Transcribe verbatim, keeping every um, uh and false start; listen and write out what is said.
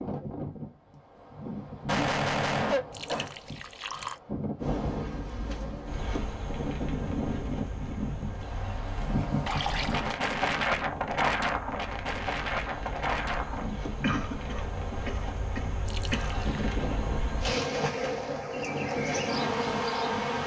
(no speech)